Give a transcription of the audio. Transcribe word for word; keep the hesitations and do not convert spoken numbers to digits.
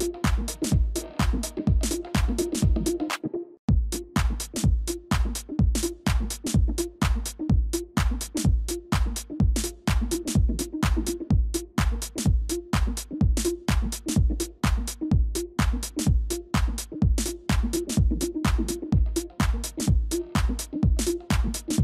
(no speech)